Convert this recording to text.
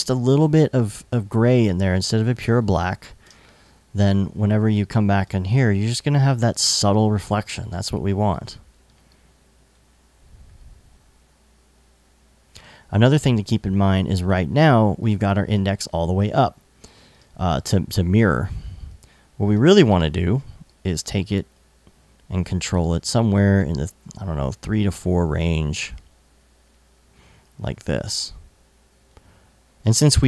a little bit of gray in there instead of a pure black, then whenever you come back in here, you're just going to have that subtle reflection. That's what we want. Another thing to keep in mind is right now we've got our index all the way up to mirror. What we really want to do is take it and control it somewhere in the, I don't know, 3 to 4 range, like this. And since we